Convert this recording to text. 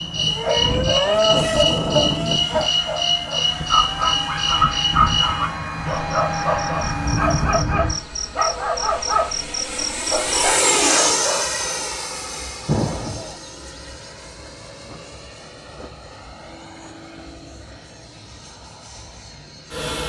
(no speech)